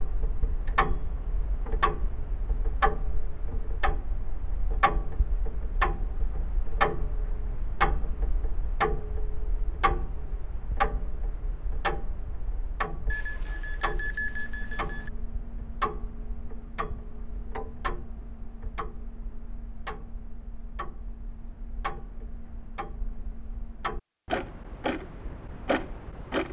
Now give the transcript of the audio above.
(no speech)